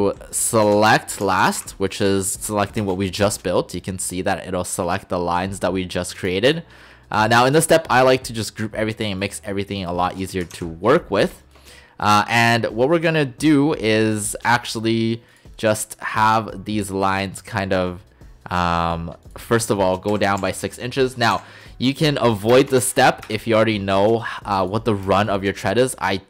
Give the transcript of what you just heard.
select last, which is selecting what we just built. You can see that it'll select the lines that we just created. Now in this step, I like to just group everything and makes everything a lot easier to work with. And what we're gonna do is actually just have these lines kind of, first of all, go down by 6 inches. Now, you can avoid the step if you already know what the run of your tread is. I